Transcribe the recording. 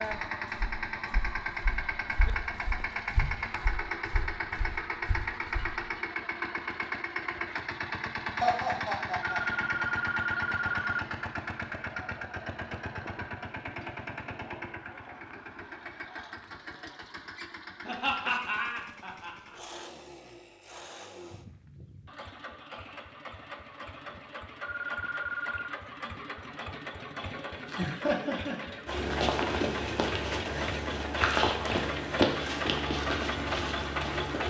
(no speech)